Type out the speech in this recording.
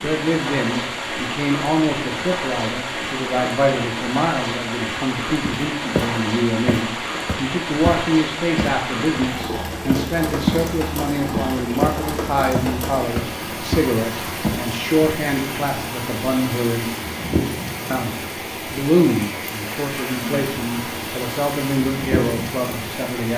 Fred lived in, became almost a ship rider, so the guy invited him for miles that would have come to Cooper Beach and you and me. He took to washing his face after business and spent his surplus money upon remarkable ties and collars, cigarettes, and short-handed classes at the Bunny Hillary Fountain. Balloons, and portrait inflation at the South of England Aero Club Saturday